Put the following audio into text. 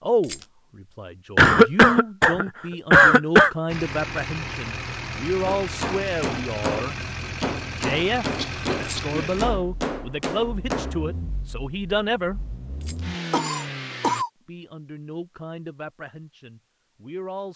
"Oh," replied George, "you don't be under no kind of apprehension. We're all square, we are. J.F., that store below, with a clove hitched to it, so he done ever. Be under no kind of apprehension. We're all